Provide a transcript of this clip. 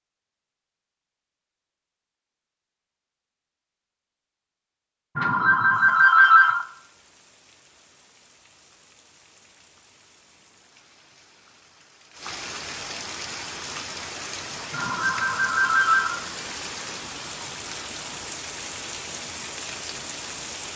(no speech)